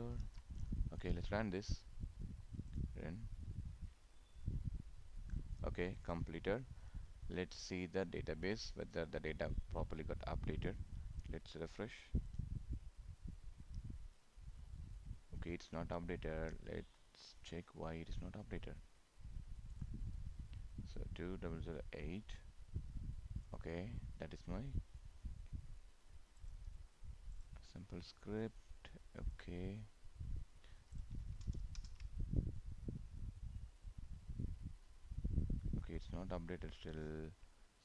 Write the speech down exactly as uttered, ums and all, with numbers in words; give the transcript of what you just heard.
Okay, let's run this. Run. Okay, completed. Let's see the database, whether the data properly got updated. Let's refresh. Okay, it's not updated. Let's check why it is not updated. So two zero zero eight. Okay, that is my simple script. Okay, okay, it's not updated still.